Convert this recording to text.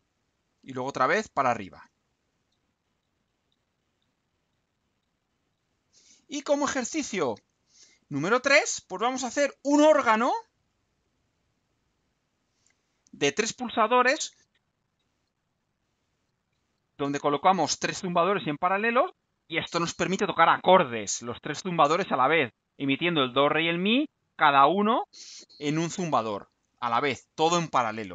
Y luego otra vez para arriba. Y como ejercicio número 3, pues vamos a hacer un órgano de 3 pulsadores, donde colocamos 3 zumbadores en paralelo, y esto nos permite tocar acordes, los 3 zumbadores a la vez, emitiendo el do, re y el mi, cada uno en un zumbador, a la vez, todo en paralelo.